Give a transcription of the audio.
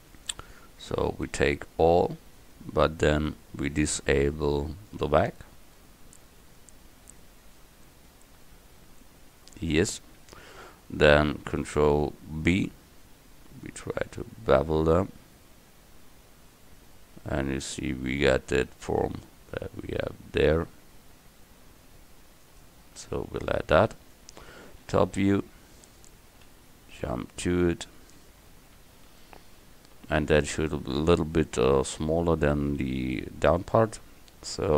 So we take all, but then we disable the back. Yes. Then Control B. We try to bevel them. And you see we got that form that we have there. So we'll add that. Top view. Jump to it. And that should be a little bit smaller than the down part. So